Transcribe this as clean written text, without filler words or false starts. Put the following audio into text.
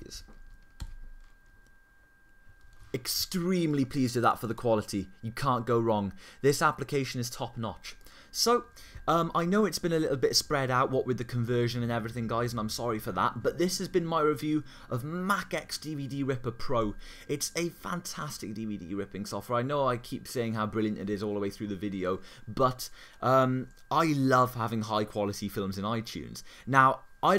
Extremely pleased with that for the quality. You can't go wrong. This application is top notch. So, I know it's been a little bit spread out, what with the conversion and everything, guys, and I'm sorry for that, but this has been my review of MacX DVD Ripper Pro. It's a fantastic DVD ripping software. I know I keep saying how brilliant it is all the way through the video, but I love having high quality films in iTunes. Now, I